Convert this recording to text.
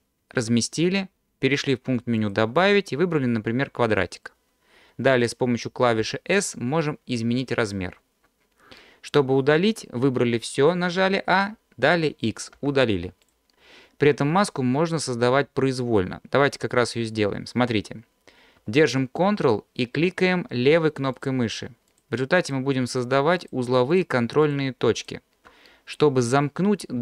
разместили, перешли в пункт меню «Добавить» и выбрали, например, квадратик. Далее с помощью клавиши S можем изменить размер. Чтобы удалить, выбрали все, нажали А, далее X, удалили. При этом маску можно создавать произвольно. Давайте как раз ее сделаем. Смотрите. Держим Ctrl и кликаем левой кнопкой мыши. В результате мы будем создавать узловые контрольные точки. Чтобы замкнуть